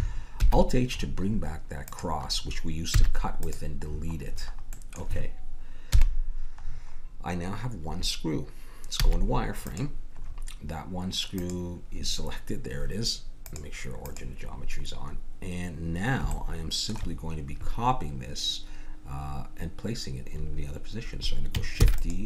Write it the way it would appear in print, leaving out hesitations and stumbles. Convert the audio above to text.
Alt-H to bring back that cross, which we used to cut with and delete it. Okay. I now have one screw. Let's go into wireframe. That one screw is selected. There it is. Make sure origin of geometry is on. And now I am simply going to be copying this and placing it in the other position. So I'm going to go Shift D,